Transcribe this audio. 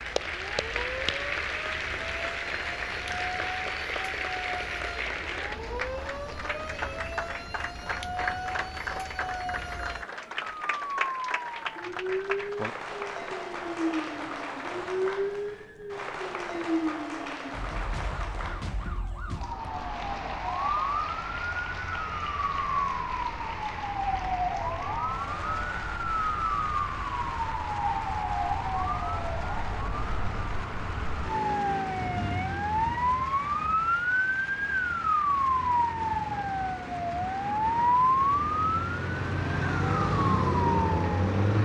(no speech)